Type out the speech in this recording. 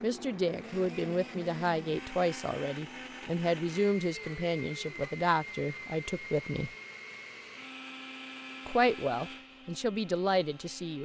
Mr. Dick, who had been with me to Highgate twice already, and had resumed his companionship with the doctor, I took with me. "Quite well, and she'll be delighted to see you,"